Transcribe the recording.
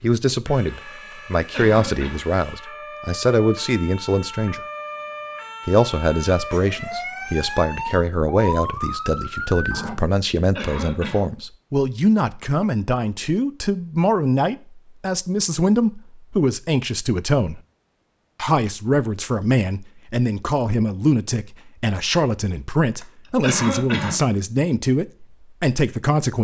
He was disappointed. My curiosity was roused. I said I would see the insolent stranger. He also had his aspirations. He aspired to carry her away out of these deadly futilities of pronunciamentos and reforms. "Will you not come and dine too, tomorrow night?" asked Mrs. Wyndham, who was anxious to atone. "Highest reverence for a man, and then call him a lunatic and a charlatan in print, unless he is willing to sign his name to it, and take the consequences."